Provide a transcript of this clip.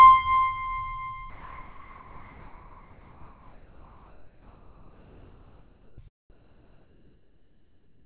(no speech)